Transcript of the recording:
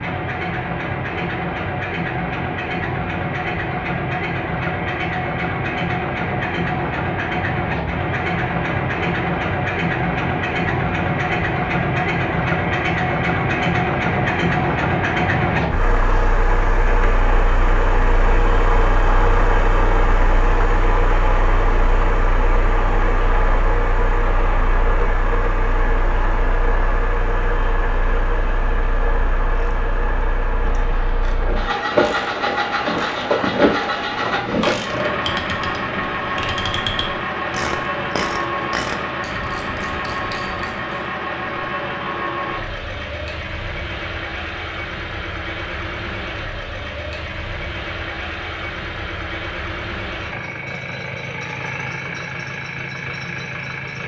(no speech)